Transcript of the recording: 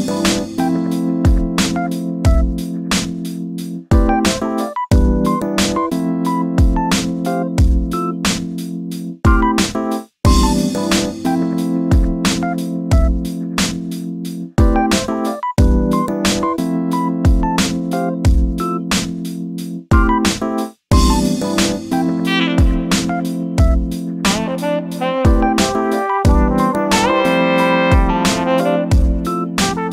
(no speech)